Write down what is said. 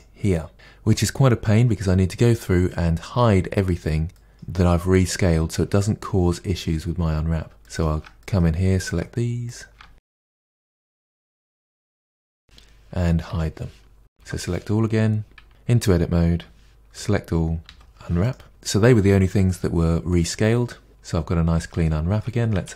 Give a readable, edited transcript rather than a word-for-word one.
here, which is quite a pain because I need to go through and hide everything that I've rescaled so it doesn't cause issues with my unwrap. So I'll come in here, select these, and hide them. So select all again, into edit mode, select all, unwrap. So they were the only things that were rescaled. So I've got a nice clean unwrap again. Let's